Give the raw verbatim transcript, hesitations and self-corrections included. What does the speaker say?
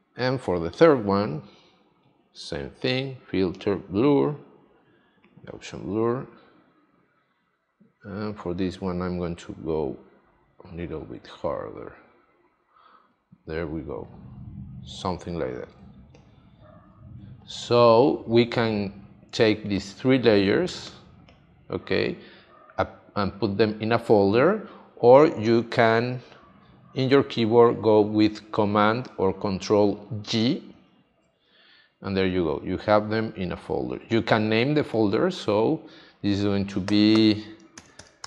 And for the third one, same thing, filter blur, Gaussian blur. And for this one, I'm going to go a little bit harder. There we go, something like that. So we can take these three layers, okay, and put them in a folder, or you can, in your keyboard, go with Command or Control G, and there you go, you have them in a folder. You can name the folder, so this is going to be